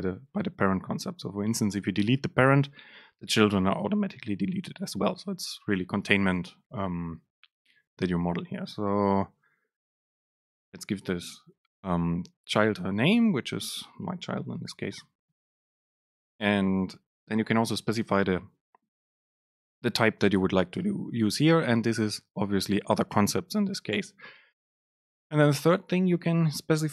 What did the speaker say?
by the parent concept. So for instance, if you delete the parent, the children are automatically deleted as well. So it's really containment that you model here. So let's give this child a name, which is my child in this case. And then you can also specify the type that you would like to use here. And this is obviously other concepts in this case. And then the third thing you can specify